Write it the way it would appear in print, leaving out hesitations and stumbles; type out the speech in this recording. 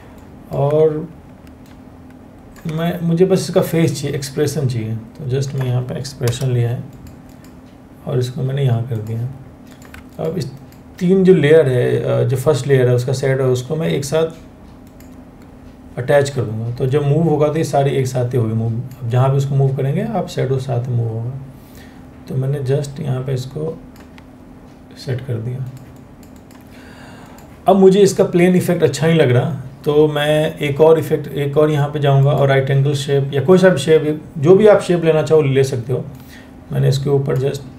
और मुझे बस इसका फेस चाहिए, एक्सप्रेशन चाहिए, तो जस्ट मैं यहाँ पे एक्सप्रेशन लिया है और इसको मैंने यहाँ कर दिया। अब इस 3 जो लेयर है, जो फर्स्ट लेयर है उसका शेडो है, उसको मैं एक साथ अटैच कर दूंगा। तो जब मूव होगा तो ये सारी एक साथ ही होगी मूव। अब जहाँ भी उसको मूव करेंगे आप शेडो साथ मूव होगा। तो मैंने जस्ट यहाँ पे इसको सेट कर दिया। अब मुझे इसका प्लेन इफेक्ट अच्छा नहीं लग रहा, तो मैं एक और यहाँ पे जाऊँगा और राइट एंगल शेप या कोई सा भी शेप, जो भी आप शेप लेना चाहो ले सकते हो। मैंने इसके ऊपर जस्ट